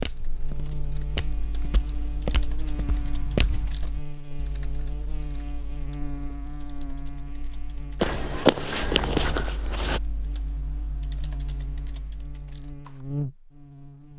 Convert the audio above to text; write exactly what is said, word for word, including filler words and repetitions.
(no speech)